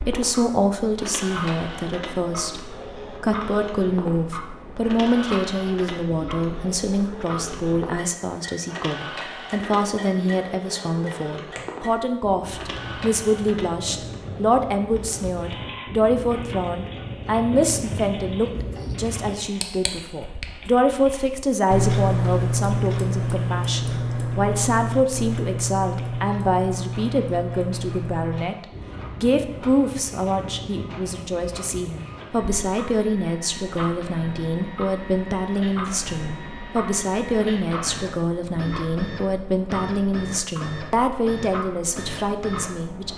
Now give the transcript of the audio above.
It was so awful to see her that at first Cuthbert couldn't move, but a moment later he was in the water and swimming across the pool as fast as he could, and faster than he had ever swum before. Horton coughed, Miss Woodley blushed, Lord Elmwood sneered, Dorriforth frowned, and Miss Fenton looked just as she did before. Dorriforth fixed his eyes upon her with some tokens of compassion, while Sandford seemed to exult, and by his repeated welcomes to the baronet, gave proofs how much he was rejoiced to see him. For beside Peery Ned stood a girl of 19 who had been paddling in the stream. That very tenderness which frightens me, which